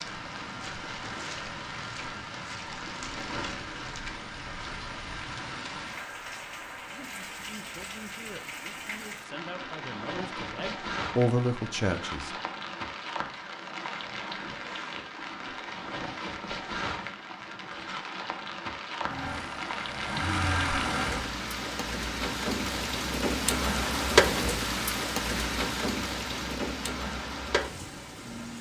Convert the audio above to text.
All the little churches.